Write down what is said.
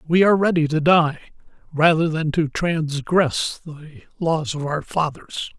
We are ready to die rather than to transgress the laws of our fathers.